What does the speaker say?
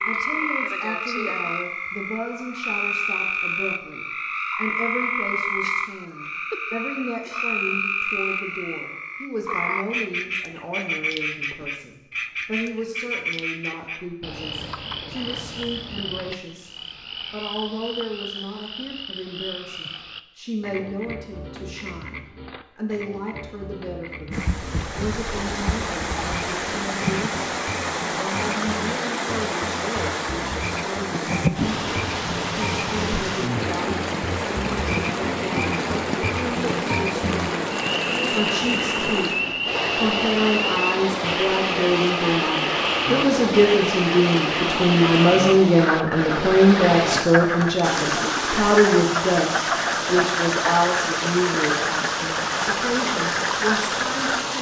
At 10 minutes after the hour, the buzz and chatter stopped abruptly, and every face was turned, every neck craned toward the door. He was by no means an ordinary-looking person, but he was certainly not prepossessing. He was sweet and gracious, but although there was not a hint of embarrassment, she made no attempt to shine, and they liked her the better for that. Was it her cheeks pink, her hair and eyes a black baby brown. There was a difference indeed between my muslin gown and the plain black skirt and jacket, powdered with dust, which was Alice's usual costume. Occasions were